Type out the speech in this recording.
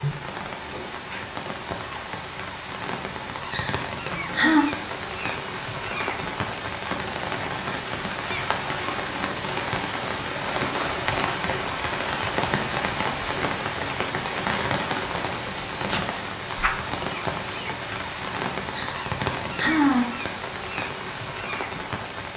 Ha, ha.